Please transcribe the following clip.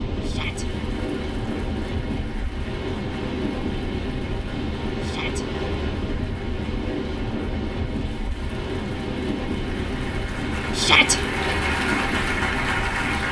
Shit!